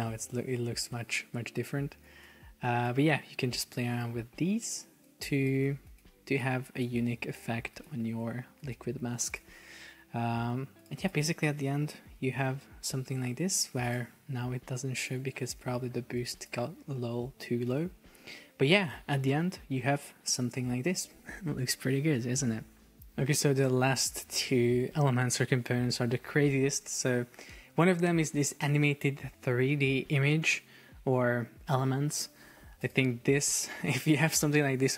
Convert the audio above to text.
Now it looks much different. But yeah, you can just play around with these to have a unique effect on your liquid mask. And yeah, basically at the end you have something like this, where now it doesn't show because probably the boost got too low. But yeah, at the end you have something like this. It looks pretty good, isn't it? Okay, so the last two elements or components are the craziest. So one of them is this animated 3D image or elements. I think this, if you have something like this